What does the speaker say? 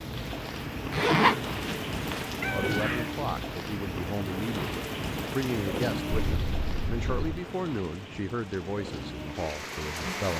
About 11 o'clock, that he would be home immediately, bringing a guest with him. And shortly before noon, she heard their voices in the hall. There was a fellow